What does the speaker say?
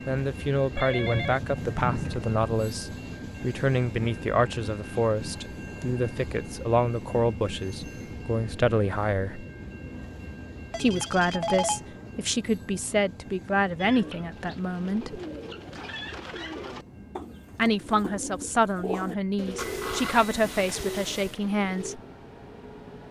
Then the funeral party went back up the path to the Nautilus, returning beneath the arches of the forest, through the thickets, along the coral bushes, going steadily higher. She was glad of this, if she could be said to be glad of anything at that moment. Annie flung herself suddenly on her knees. She covered her face with her shaking hands.